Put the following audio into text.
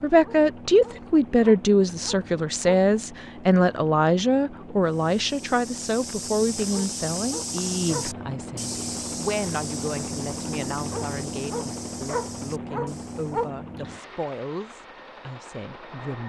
Rebecca, do you think we'd better do as the circular says and let Elijah or Elisha try the soap before we begin selling? Eve, I said, when are you going to let me announce our engagement? Looking over the spoils, I said grimly.